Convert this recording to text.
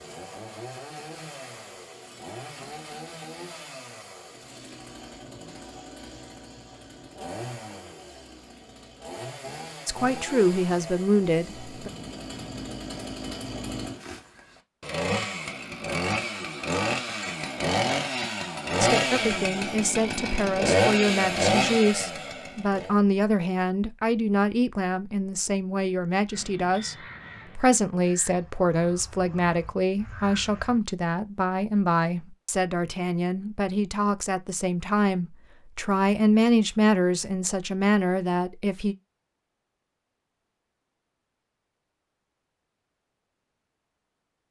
It's quite true he has been wounded. Everything is sent to Paris for your Majesty's use, but on the other hand, I do not eat lamb in the same way your Majesty does. Presently, said Porthos phlegmatically. I shall come to that by and by, said D'Artagnan, but he talks at the same time. Try and manage matters in such a manner that if he